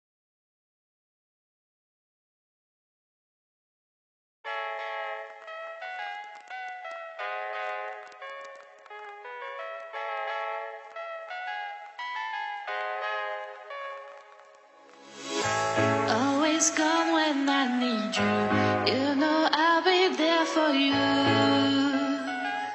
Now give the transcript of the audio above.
Come when I need you, you know I'll be there for you.